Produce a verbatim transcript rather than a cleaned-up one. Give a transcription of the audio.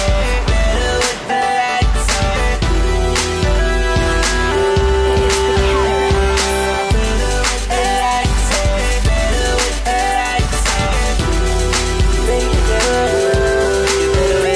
(no speech)